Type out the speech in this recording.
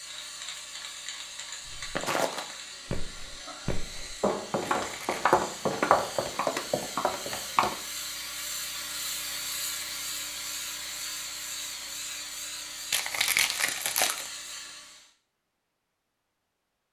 (no speech)